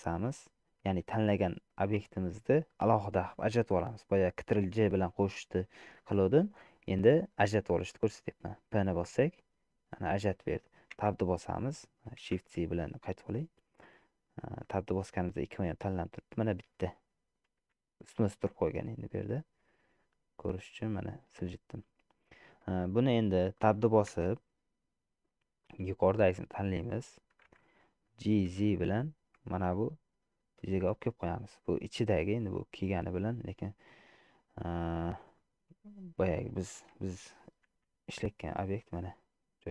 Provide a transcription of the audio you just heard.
qilamiz. Ya'ni tanlagan obyektimizni alohida qilib ajratib olamiz. Boya Ctrl+J bilan qo'shishni qildim. Endi ajratib olishni ko'rsatyapman. P ni bossak, mana ajratib berdi. Tabni bosamiz. Shift C bilan qaytib oling. Tabni bosganimizda ikki ham tanlanib turibdi. Mana bitta. Ustma-ust turib qo'ygan endi bu yerda. Ko'rish uchun mana siljitdim. Buni endi tabni bosib yuqoridagisini tanlaymiz. GZ bilan mana bu yuzaga olib kelib qo'yamiz. Bu ichidagi endi bu kelgani bilan, lekin boyagi biz ishlatgan obyekt mana